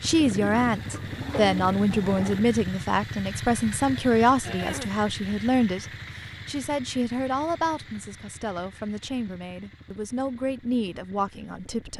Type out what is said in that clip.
She's your aunt." Then, on Winterbourne's admitting the fact and expressing some curiosity as to how she had learned it, she said she had heard all about Mrs. Costello from the chambermaid. There was no great need of walking on tiptoe.